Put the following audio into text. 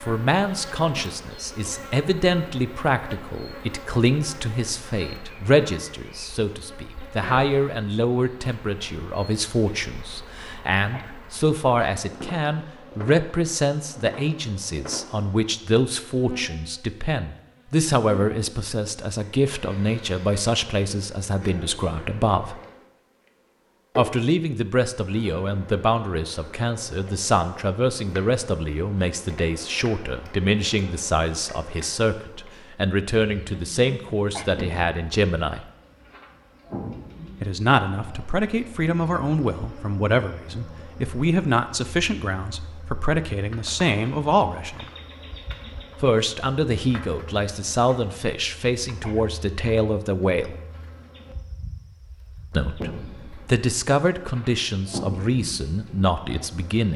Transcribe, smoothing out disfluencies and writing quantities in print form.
For man's consciousness is evidently practical. It clings to his fate, registers, so to speak, the higher and lower temperature of his fortunes, and, so far as it can, represents the agencies on which those fortunes depend. This, however, is possessed as a gift of nature by such places as have been described above. After leaving the breast of Leo and the boundaries of Cancer, the Sun, traversing the rest of Leo, makes the days shorter, diminishing the size of his serpent, and returning to the same course that he had in Gemini. It is not enough to predicate freedom of our own will, from whatever reason, if we have not sufficient grounds for predicating the same of all rational. First, under the he-goat lies the southern fish, facing towards the tail of the whale. Note: the discovered conditions of reason, not its beginning.